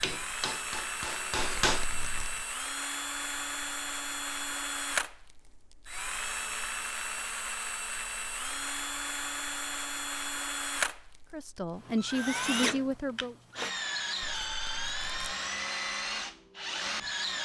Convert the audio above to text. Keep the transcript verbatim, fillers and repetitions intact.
Crystal, and she was too busy with her boat.